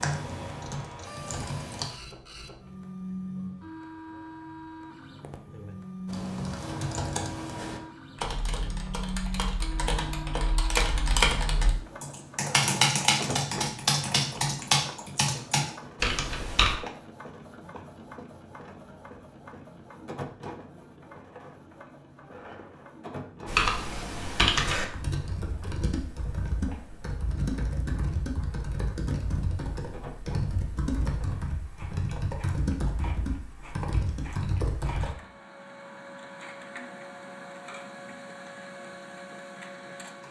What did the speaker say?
(no speech)